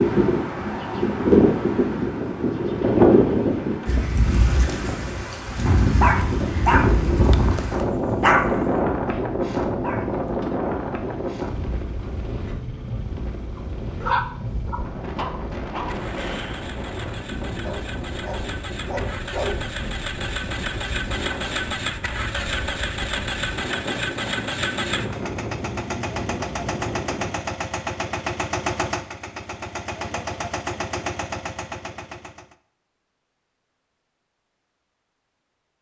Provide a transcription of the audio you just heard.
(no speech)